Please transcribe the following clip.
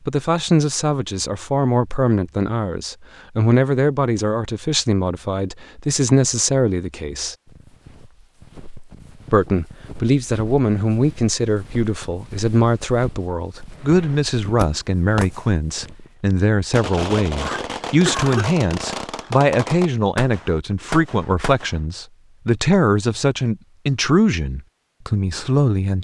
But the fashions of savages are far more permanent than ours, and whenever their bodies are artificially modified, this is necessarily the case. Burton believes that a woman whom we consider beautiful is admired throughout the world. Good Mrs. Rusk and Mary Quince, in their several ways, used to enhance, by occasional anecdotes and frequent reflections, the terrors of such an intrusion. Clemmy slowly and